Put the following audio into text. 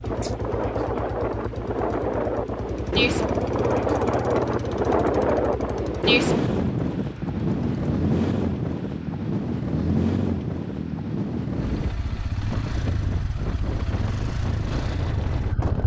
News. News.